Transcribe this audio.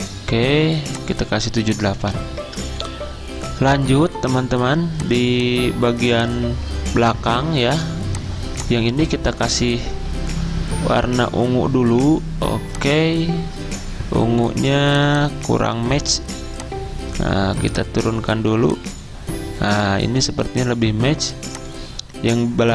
Oke, kita kasih 78. Lanjut teman-teman, di bagian belakang ya, yang ini kita kasih warna ungu dulu. Oke, ungunya kurang match. Nah, kita turunkan dulu. Nah, ini sepertinya lebih match. Yang